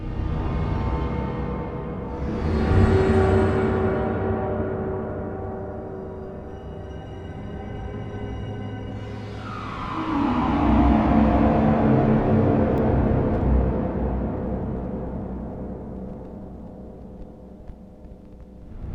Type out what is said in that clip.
(no speech)